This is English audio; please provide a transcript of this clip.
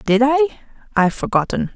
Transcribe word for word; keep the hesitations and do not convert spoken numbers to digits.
Did I? I've forgotten.